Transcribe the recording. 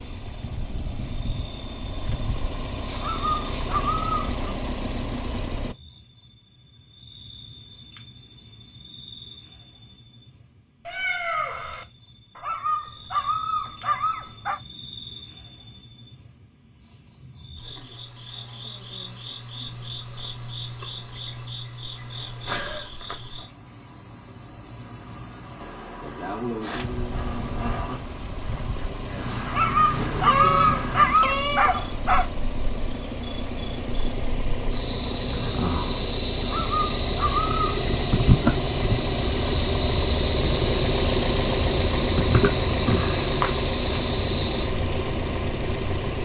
(no speech)